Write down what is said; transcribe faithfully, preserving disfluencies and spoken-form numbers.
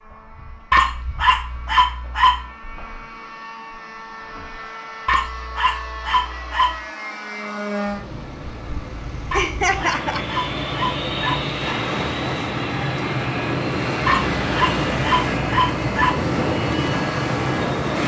(no speech)